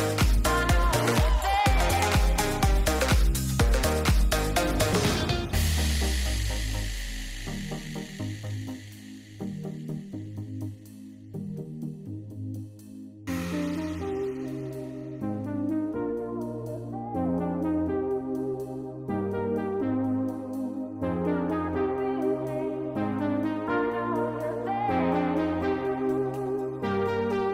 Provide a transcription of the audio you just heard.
(no speech)